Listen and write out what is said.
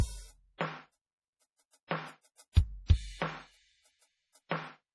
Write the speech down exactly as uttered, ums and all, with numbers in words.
(no speech)